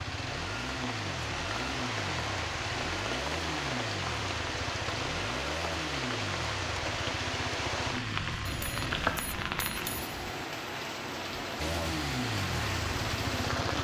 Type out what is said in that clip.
(no speech)